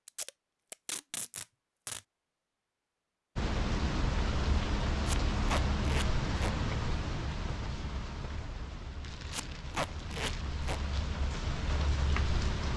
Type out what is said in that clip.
(no speech)